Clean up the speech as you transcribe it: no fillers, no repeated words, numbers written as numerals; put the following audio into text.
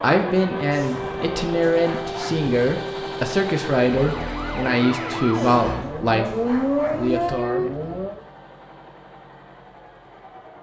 I've been an itinerant singer, a circus rider, and I used to, well, like Leotar.